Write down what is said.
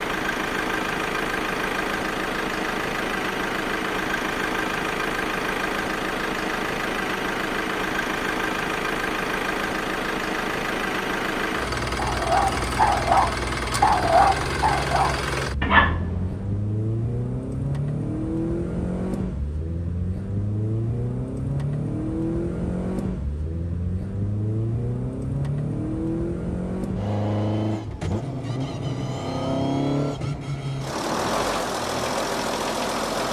(no speech)